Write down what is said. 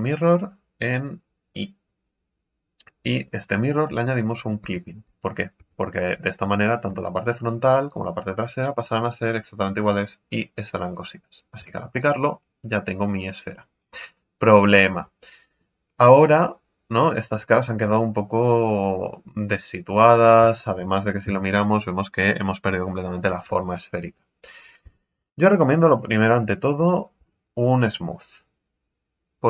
mirror en i. Y este mirror le añadimos un clipping. ¿Por qué? Porque de esta manera tanto la parte frontal como la parte trasera pasarán a ser exactamente iguales y estarán cosidas. Así que al aplicarlo ya tengo mi esfera. Problema. Ahora, ¿no? Estas caras han quedado un poco desituadas, además de que si lo miramos vemos que hemos perdido completamente la forma esférica. Yo recomiendo lo primero ante todo un smooth.